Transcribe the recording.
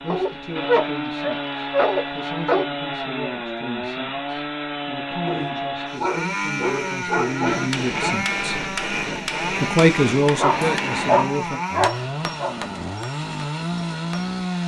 This is 2 extreme sets, precisely across the way extreme sets, and the common interest is anything that is sets. The Quakers were also great for the warfare.